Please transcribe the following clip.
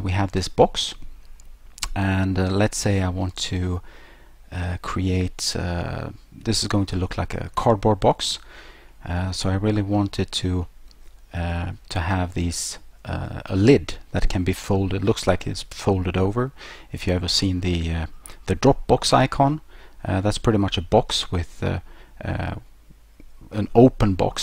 we have this box, and let's say I want to create, this is going to look like a cardboard box, so I really wanted to have these a lid that can be folded, looks like it's folded over. If you ever seen the Dropbox icon, that's pretty much a box with an open box